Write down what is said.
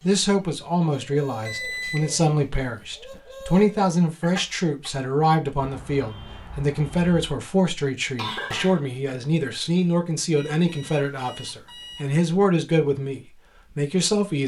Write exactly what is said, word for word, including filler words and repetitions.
This hope was almost realized when it suddenly perished. twenty thousand fresh troops had arrived upon the field, and the Confederates were forced to retreat. He assured me he has neither seen nor concealed any Confederate officer, and his word is good with me. Make yourself easy.